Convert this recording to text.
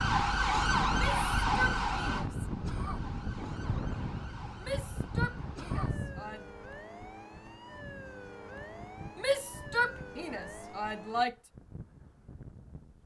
I'd like to...